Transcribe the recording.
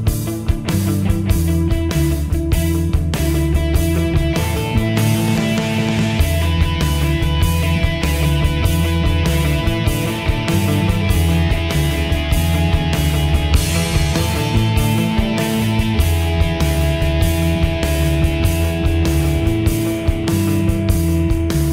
(no speech)